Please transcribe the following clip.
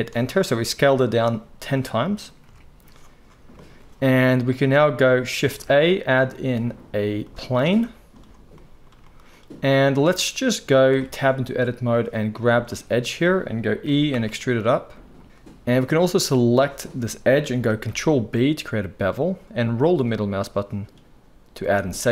hit enter. So we scaled it down 10 times. And we can now go Shift A, add in a plane. And let's just go tab into edit mode and grab this edge here and go E and extrude it up. And we can also select this edge and go Control B to create a bevel and roll the middle mouse button to add in segments.